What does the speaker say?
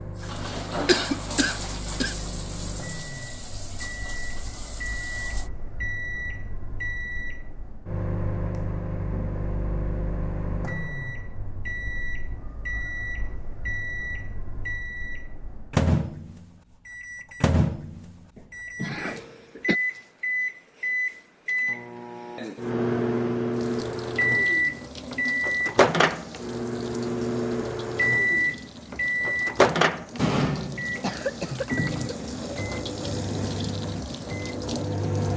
(no speech)